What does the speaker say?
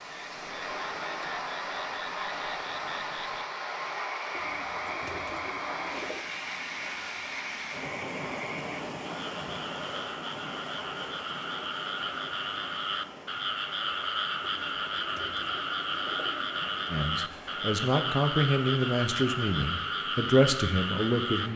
And, as not comprehending the master's meaning, addressed to him a look of